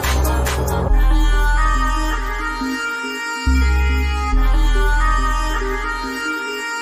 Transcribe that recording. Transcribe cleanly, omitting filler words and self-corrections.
(no speech)